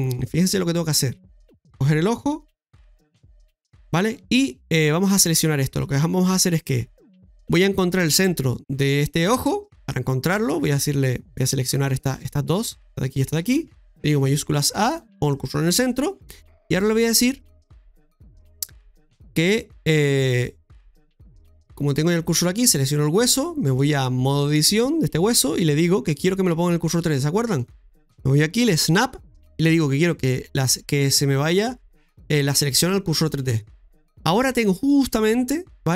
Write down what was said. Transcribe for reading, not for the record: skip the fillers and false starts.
Fíjense lo que tengo que hacer. Coger el ojo, ¿vale? Y vamos a seleccionar esto. Lo que vamos a hacer es que voy a encontrar el centro de este ojo. Para encontrarlo voy a seleccionar estas dos. Esta de aquí y esta de aquí. Le digo mayúsculas A, pongo el cursor en el centro. Y ahora le voy a decir que, como tengo ya el cursor aquí, selecciono el hueso. Me voy a modo edición de este hueso y le digo que quiero que me lo ponga en el cursor 3. ¿Se acuerdan? Me voy aquí, le snap y le digo que quiero que se me vaya la selección al cursor 3D. Ahora tengo justamente, ¿vale?